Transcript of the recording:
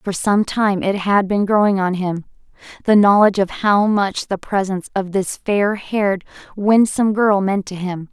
For some time it had been growing on him, the knowledge of how much the presence of this fair-haired, winsome girl meant to him.